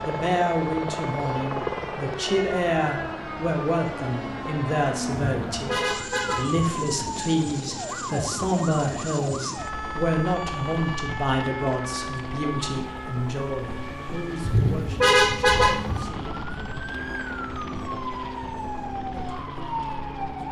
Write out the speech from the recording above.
The bare winter morning, the chill air were welcome in their severity. The leafless trees, the somber hills, were not haunted by the gods of beauty and joy, whose worship.